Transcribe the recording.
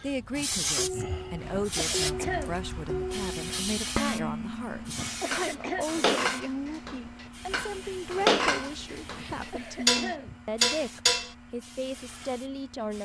They agreed to this, and Ogier found some brushwood in the cabin and made a fire on the hearth. Ogier the unlucky, and something dreadful will sure happen to me. Dick, his face is steadily turned